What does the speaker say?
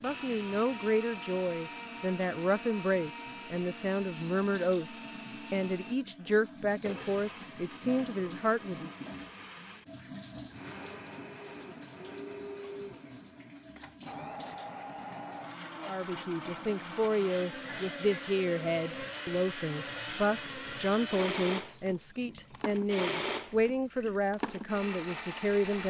Buck knew no greater joy than that rough embrace and the sound of murmured oaths, and at each jerk back and forth it seemed that his heart would... Barbecue to think for you with this here head. Loafing, Buck, John Thornton, and Skeet and Nig, waiting for the raft to come that was to carry them down.